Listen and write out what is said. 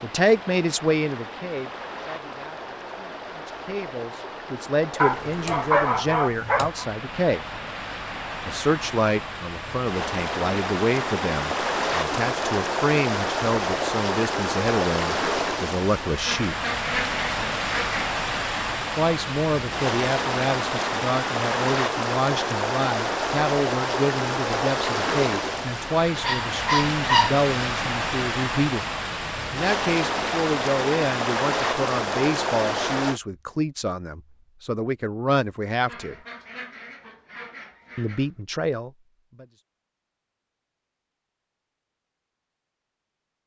The tank made its way into the cave, sagging out with 2-inch cables, which led to an engine-driven generator outside the cave. A searchlight on the front of the tank lighted the way for them, and attached to a frame which held it some distance ahead of them was a luckless sheep. Twice more before the apparatus which the doctor had ordered from Washington arrived had driven into the depths of the cave, and twice were the screams and bellowings from the cave repeated. In that case, before we go in, we want to put on baseball shoes with cleats on them, so that we can run if we have to. The beaten trail, but